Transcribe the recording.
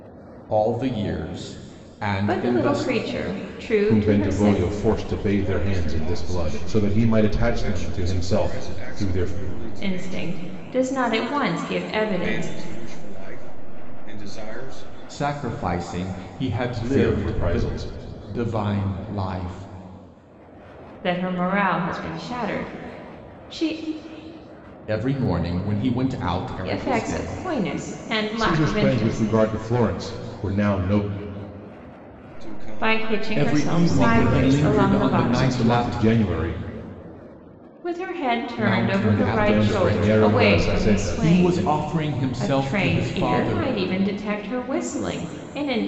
all the years, and but the little creature, true whom Benvolio forced to bathe their hands in this blood, so that he might attach them to himself through their instinct, does not at once give evidence. Sacrificing, he had lived the divine life. That her morale has been shattered. Every morning when he went out, the effects of coyness and lack of interest. Caesar's plans with regard to Florence were now no. By hitching herself sideways along the box. The month of January. With her head turned over her right shoulder, away from the swing. He was offering himself to his father. A trained ear might even detect her whistling in an